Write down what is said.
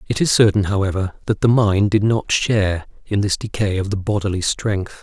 It is certain, however, that the mind did not share in this decay of the bodily strength.